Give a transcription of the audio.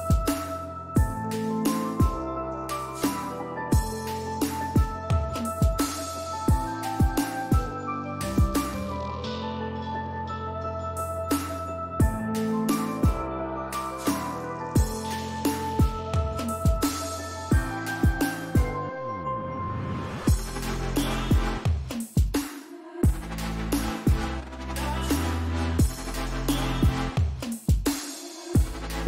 (no speech)